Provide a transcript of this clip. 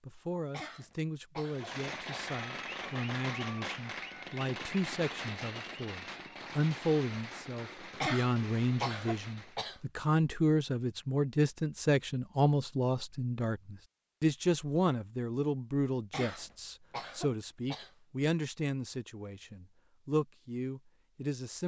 Before us, distinguishable as yet to sight or imagination, lie two sections of a forest, unfolding itself beyond range of vision, the contours of its more distant section almost lost in darkness. It is just one of their little brutal jests, so to speak. We understand the situation. Look you, it is a